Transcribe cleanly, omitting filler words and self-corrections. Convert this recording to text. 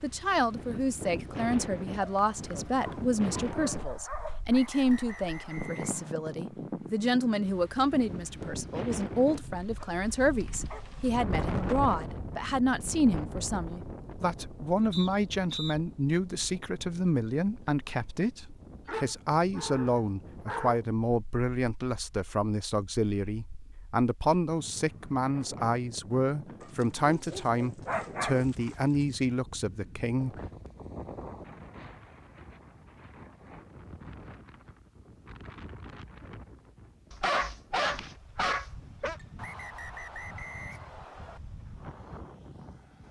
The child for whose sake Clarence Hervey had lost his bet was Mr. Percival's, and he came to thank him for his civility. The gentleman who accompanied Mr. Percival was an old friend of Clarence Hervey's. He had met him abroad, but had not seen him for some years. That one of my gentlemen knew the secret of the million and kept it. His eyes alone acquired a more brilliant lustre from this auxiliary, and upon those sick man's eyes were, from time to time, turned the uneasy looks of the king.